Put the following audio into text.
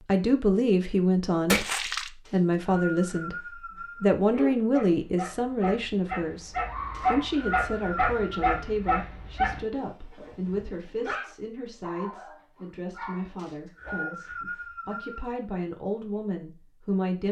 I do believe," he went on, and my father listened, "that Wandering Willie is some relation of hers." When she had set our porridge on the table, she stood up, and with her fists in her sides, addressed my father, Hans, occupied by an old woman, whom I